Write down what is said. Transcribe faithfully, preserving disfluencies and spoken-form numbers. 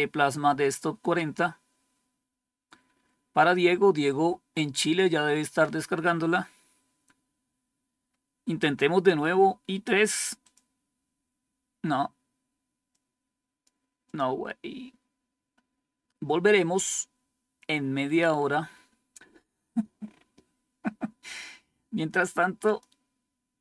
plasma de stock cuarenta. Para Diego, Diego en Chile ya debe estar descargándola. Intentemos de nuevo. I tres. No. No way. Volveremos en media hora. Mientras tanto,